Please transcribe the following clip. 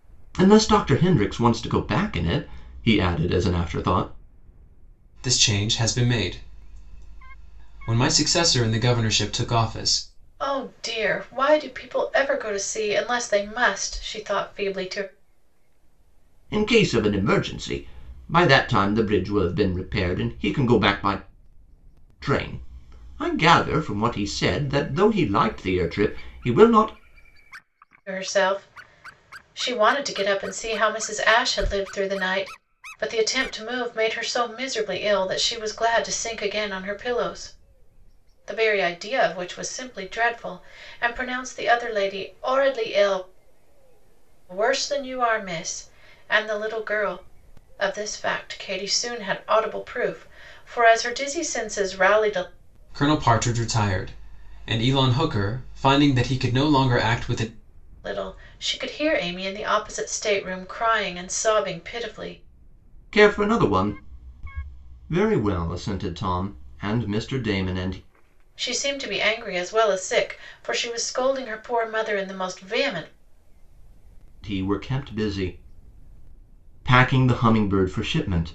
Unless Dr. Hendrix wants to go back in it," he added as an afterthought. This change has been made. When my successor in the governorship took office... "Oh dear, why do people ever go to sea unless they must?" she thought feebly to... "In case of an emergency. By that time the bridge will have been repaired and he can go back by train. I gather from what he said that though he liked the air trip, he will not..." Herself. She wanted to get up and see how Mrs. Ashe had lived through the night, but the attempt to move made her so miserably ill that she was glad to sink again on her pillows, the very idea of which was simply dreadful, and pronounced the other lady horridly ill, "Worse than you are, miss," and the little girl. Of this fact Katy soon had audible proof, for as her dizzy senses rallied a... Colonel Partridge retired, and Elon Hooker, finding that he could no longer act with it little, she could hear Amy in the opposite stateroom crying and sobbing pitifully. "Care for another one?" "Very well," assented Tom, and Mr. Damon and... She seemed to be angry as well as sick, for she was scolding her poor mother in the most vehement... He were kept busy packing the Hummingbird for shipment.